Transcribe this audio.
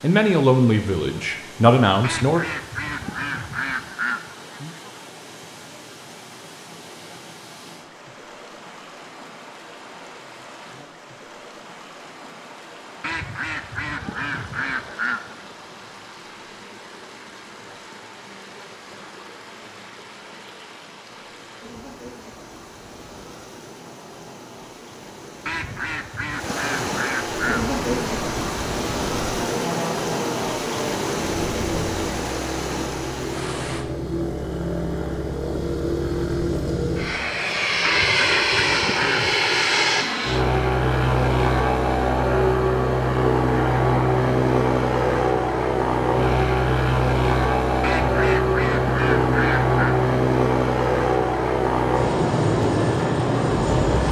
In many a lonely village, not an ounce nor...